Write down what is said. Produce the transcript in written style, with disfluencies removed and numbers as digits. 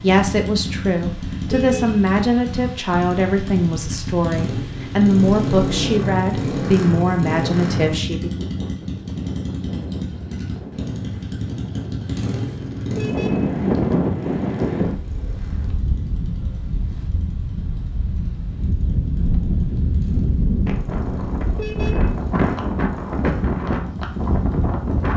Yes, it was true. To this imaginative child, everything was a story, and the more books she read, the more imaginative she became.